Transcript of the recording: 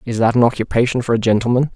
Is that an occupation for a gentleman?